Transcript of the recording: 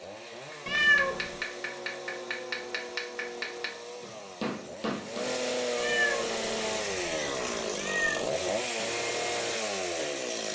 (no speech)